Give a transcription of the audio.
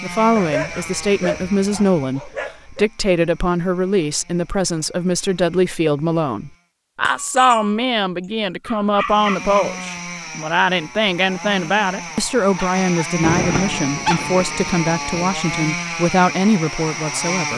The following is the statement of Mrs. Nolan, dictated upon her release in the presence of Mr. Dudley Field Malone. I saw men begin to come up on the porch, but I didn't think anything about it. Mr. O'Brien was denied admission and forced to come back to Washington without any report whatsoever.